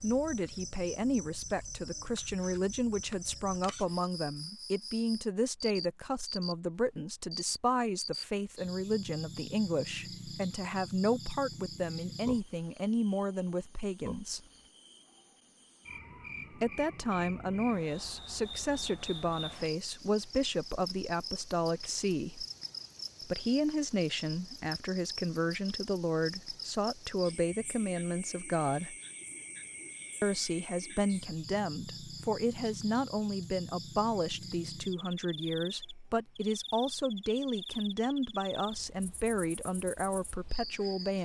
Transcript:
Nor did he pay any respect to the Christian religion which had sprung up among them, it being to this day the custom of the Britons to despise the faith and religion of the English, and to have no part with them in anything any more than with pagans. At that time, Honorius, successor to Boniface, was bishop of the Apostolic See. But he and his nation, after his conversion to the Lord, sought to obey the commandments of God. Heresy has been condemned, for it has not only been abolished these 200 years, but it is also daily condemned by us and buried under our perpetual ban.